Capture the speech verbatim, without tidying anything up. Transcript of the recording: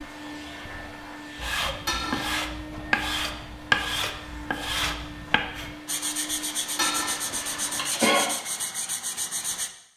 (no speech)